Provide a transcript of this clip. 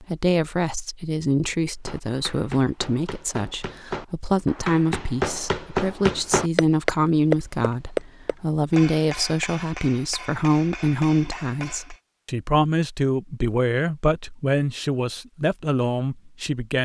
A day of rest it is in truth to those who have learnt to make it such, a pleasant time of peace, a privileged season of commune with God, a loving day of social happiness for home and home ties. She promised to beware, but when she was left alone, she began